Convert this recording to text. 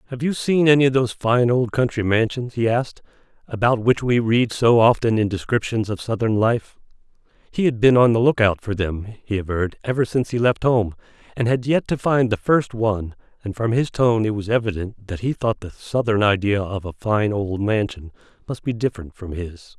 "Have you seen any of those fine old country mansions," he asked, "about which we read so often in descriptions of Southern life?" He had been on the lookout for them, he averred, ever since he left home, and had yet to find the first one, and from his tone it was evident that he thought the Southern idea of a fine old mansion must be different from his.